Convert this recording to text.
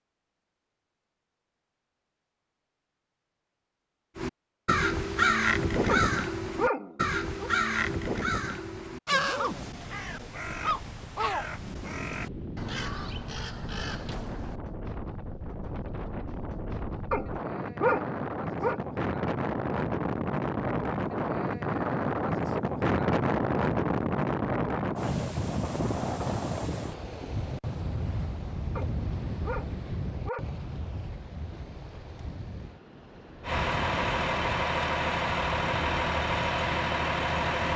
(no speech)